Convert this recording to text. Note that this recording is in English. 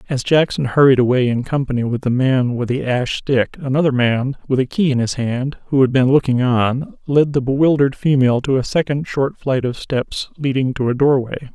As Jackson hurried away in company with the man with the ash stick, another man, with a key in his hand, who had been looking on, led the bewildered female to a second short flight of steps leading to a doorway.